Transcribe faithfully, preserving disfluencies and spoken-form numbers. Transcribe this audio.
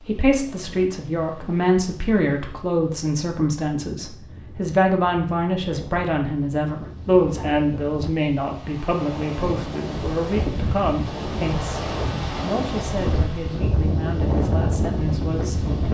He paced the streets of York, a man superior to clothes and circumstances. His vagabond varnish as bright on him as ever. "Those handbills may not be publicly posted for a week to come." Case. And all she said, when he had neatly rounded his last sentence, was